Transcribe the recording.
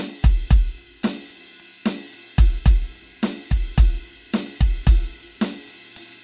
(no speech)